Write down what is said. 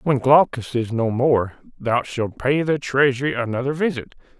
When Glaucus is no more, thou shalt pay the treasury another visit,